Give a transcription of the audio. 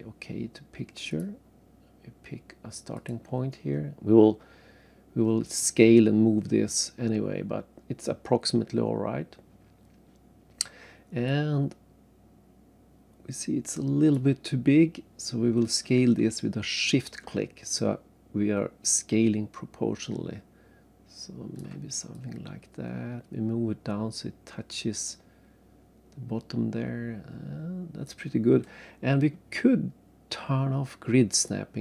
Okay, to picture, we pick a starting point here. We will scale and move this anyway, but it's approximately all right. And we see it's a little bit too big, so we will scale this with a shift click, so we are scaling proportionally. So maybe something like that. We move it down so it touches the bottom there. That's pretty good. And we could turn off grid snapping.